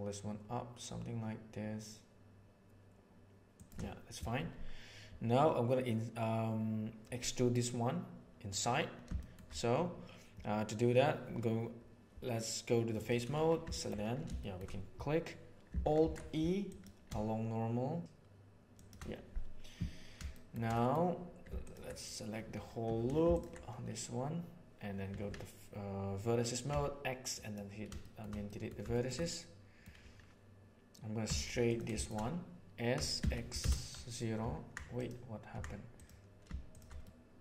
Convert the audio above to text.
this one up, something like this. Yeah, that's fine. Now I'm going to extrude this one inside. So to do that, let's go to the face mode. So then, yeah, we can click Alt-E along normal. Yeah. Now let's select the whole loop on this one, and then go to the vertices mode, X, and then delete the vertices. I'm gonna straight this one as X0. Wait, what happened?